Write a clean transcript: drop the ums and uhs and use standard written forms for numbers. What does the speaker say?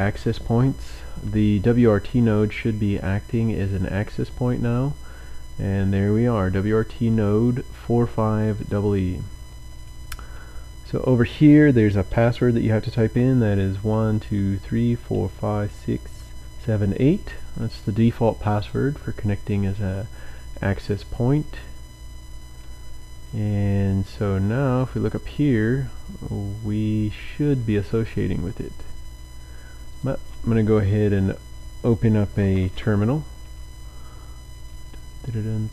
access points. The WRT node should be acting as an access point now, and there we are, WRT node 45EE. So over here there's a password that you have to type in, that is 1 2 3 4 5 6 7 8. That's the default password for connecting as a access point. And so now if we look up here, we should be associating with it. But I'm going to go ahead and open up a terminal.